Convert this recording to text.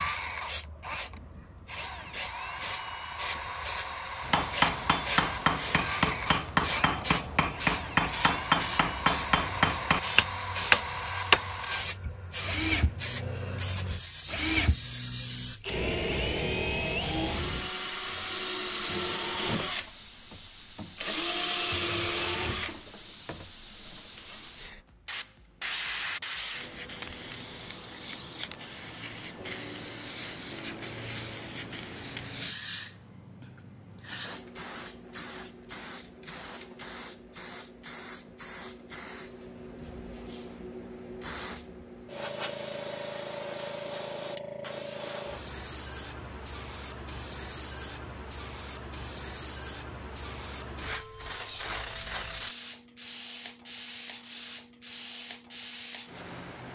(no speech)